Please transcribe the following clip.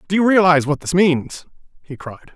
"Do you realize what this means?" he cried.